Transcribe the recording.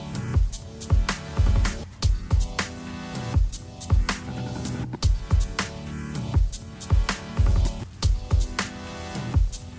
(no speech)